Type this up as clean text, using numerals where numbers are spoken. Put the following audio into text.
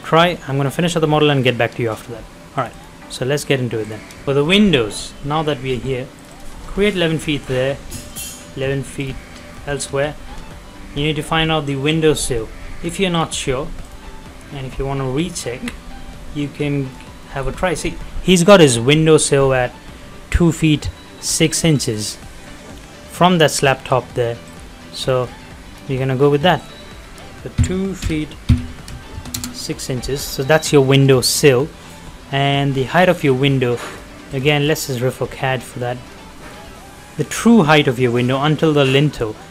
try. I'm going to finish up the model and get back to you after that. Alright, so let's get into it then. For the windows, now that we are here, create 11 feet there, 11 feet elsewhere. You need to find out the windowsill. If you're not sure, and if you want to recheck, you can have a try. See, he's got his windowsill at 2 feet 6 inches from that slab top there, so you're gonna go with that. So 2 feet 6 inches, so that's your windowsill. And the height of your window, again, let's just refer CAD for that. The true height of your window until the lintel